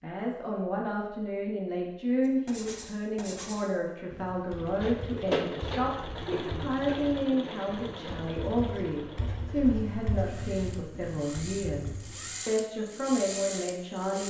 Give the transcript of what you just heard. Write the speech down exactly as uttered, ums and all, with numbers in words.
As on one afternoon in late June he was turning the corner of Trafalgar Road to enter the shop, surprisingly encountered Charlie Orgreave, whom he had not seen for several years. A gesture from Edwin led Charlie